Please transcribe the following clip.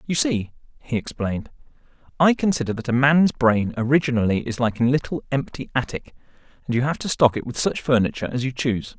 You see, he explained, I consider that a man's brain originally is like a little empty attic, and you have to stock it with such furniture as you choose.